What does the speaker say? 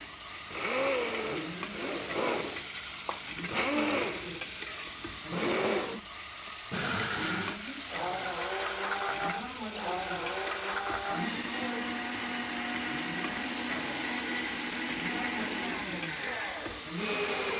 (no speech)